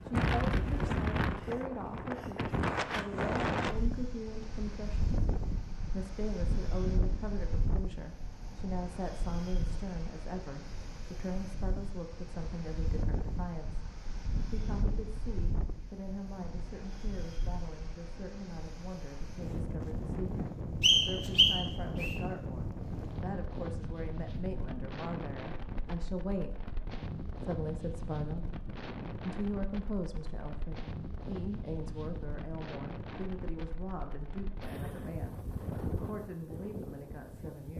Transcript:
She felt herself carried off her feet by the low, incoherent impressions. Miss Bayliss had already recovered her composure. She now sat somber and stern as ever, returning Sparkle's look with something of indifferent defiance. He probably could see that in her mind a certain fear was battling with a certain amount of wonder that he had discovered this evening. Served his time partly at Dartmoor. That, of course, is where he met Maitland or Marbury. I shall wait, suddenly said Spargo, until you are composed, Mr. Alfred. He, Ainsworth, or Elmore, figured that he was robbed and duped by another man. The court didn't believe him, and he got 7 years.